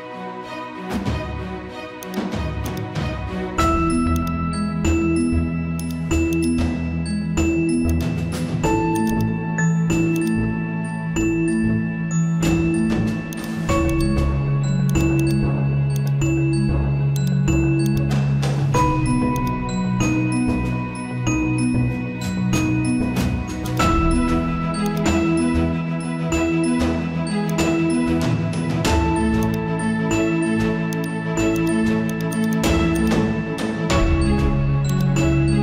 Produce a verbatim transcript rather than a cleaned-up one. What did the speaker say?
(no speech)